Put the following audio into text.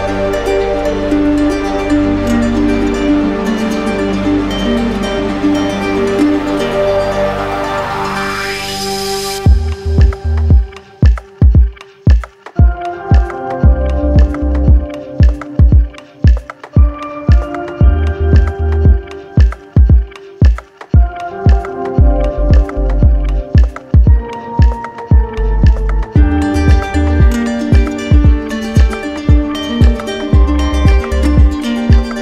(no speech)